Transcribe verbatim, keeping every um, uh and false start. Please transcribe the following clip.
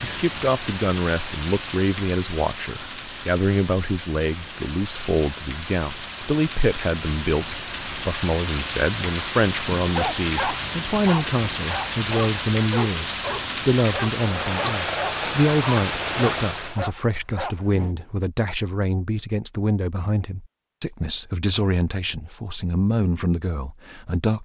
He skipped off the gun rest and looked gravely at his watcher, gathering about his legs the loose folds of his gown. "Billy Pitt had them built," Buck Mulligan said, "when the French were on the sea." At Twynham Castle he dwelled for many years, beloved and honoured by all. The old knight looked up as a fresh gust of wind with a dash of rain beat against the window behind him. Sickness of disorientation forcing a moan from the girl, and dark